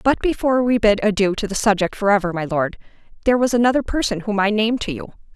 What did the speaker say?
But before we bid adieu to the subject forever, my lord, there was another person whom I named to you.